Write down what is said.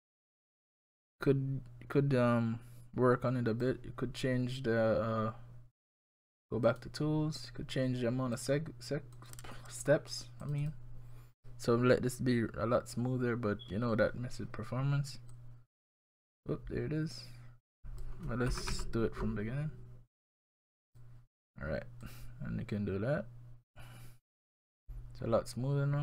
could work on it a bit. You could change the go back to tools. You could change the amount of steps. I mean, so let this be a lot smoother, but you know that messes with performance. Oh, there it is. But let's do it from the beginning. Alright, and you can do that. It's a lot smoother now.